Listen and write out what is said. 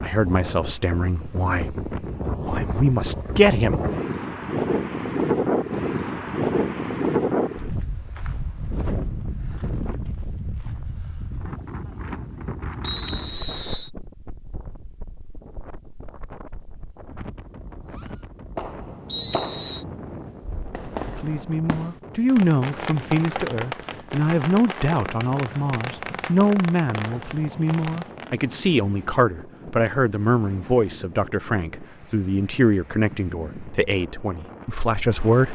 I heard myself stammering, Why, we must get him. Please me more. Do you know, from Venus to Earth, and I have no doubt on all of Mars, no man will please me more? I could see only Carter, but I heard the murmuring voice of Dr. Frank through the interior connecting door to A20. Flash us word?